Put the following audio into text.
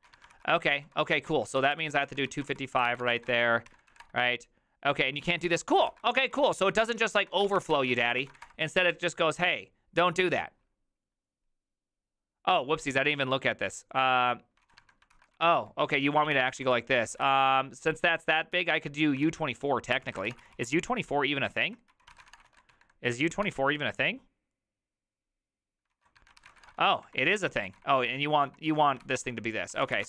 Okay, cool. So that means I have to do 255 right there, right? Okay, and you can't do this. Cool. Okay, cool. So it doesn't just like overflow you, Daddy. Instead, it just goes, hey, don't do that. Oh, whoopsies. I didn't even look at this. Oh, okay. You want me to actually go like this. Since that's that big, I could do U24 technically. Is U24 even a thing? Is U24 even a thing? Oh, it is a thing. Oh, and you want this thing to be this. Okay,